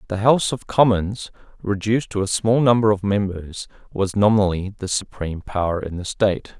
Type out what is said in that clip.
The House of Commons, reduced to a small number of members, was nominally the supreme power in the state.